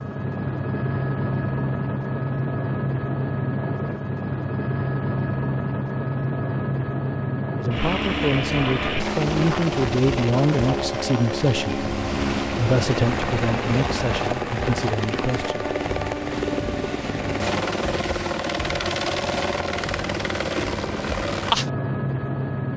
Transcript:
It is improper for an assembly to postpone anything to a day beyond the next succeeding session, and thus attempt to prevent the next session from considering the question.